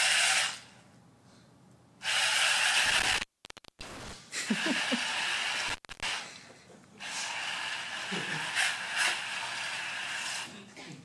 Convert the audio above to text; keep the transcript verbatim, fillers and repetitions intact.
(no speech)